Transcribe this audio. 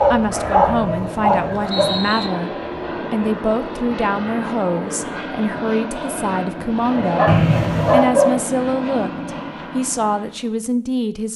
I must go home and find out what is the matter." And they both threw down their hoes and hurried to the side of Kumonga. And as Masilla looked, he saw that she was indeed his